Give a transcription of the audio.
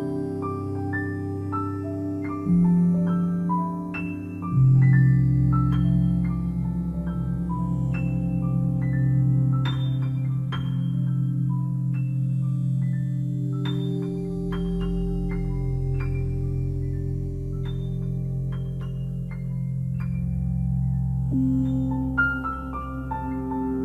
(no speech)